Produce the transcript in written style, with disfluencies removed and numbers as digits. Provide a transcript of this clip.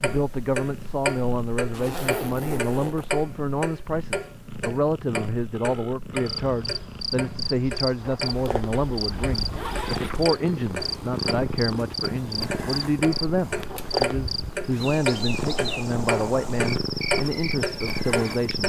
built a government sawmill on the reservation with the money, and the lumber sold for enormous prices. A relative of his did all the work free of charge. That is to say, he charged nothing more than the lumber would bring. But the poor Injuns, not that I care much for Injuns, what did he do for them? Whose land had been taken from them by the white man in the interests of civilization.